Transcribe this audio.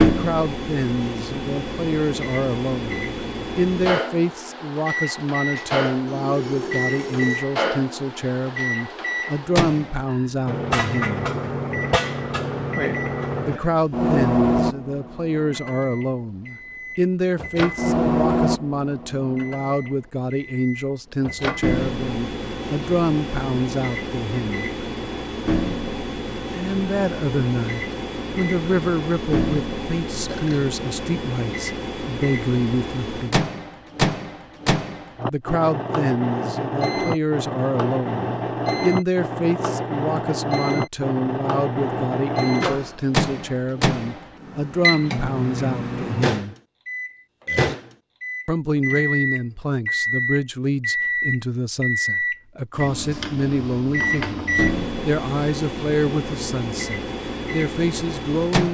The crowd thins, their players are alone. In their faith's raucous monotone, loud with gaudy angels, tinsel cherubim, a drum pounds out the hymn. Wait. The crowd thins, the players are alone. In their faith's raucous monotone, loud with gaudy angels, tinsel cherubim, a drum pounds out the hymn. And that other night, when the river rippled with faint smears of streetlights, vaguely reflected. The crowd thins, the players are alone. In their faith's raucous monotone, loud with gaudy angels, tinsel cherubim, a drum pounds out the hymn. Crumbling railing and planks, the bridge leads into the sunset. Across it, many lonely figures, their eyes aflare with the sunset, their faces glowing